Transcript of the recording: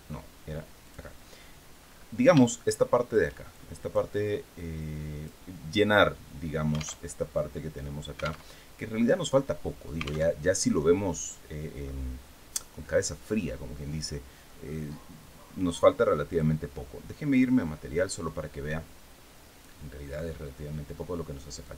No, era acá. Digamos, esta parte de acá, esta parte, llenar, digamos, esta parte que tenemos acá, que en realidad nos falta poco, digo, ya si lo vemos con cabeza fría, como quien dice, nos falta relativamente poco. Déjenme irme a material solo para que vean, en realidad es relativamente poco lo que nos hace falta.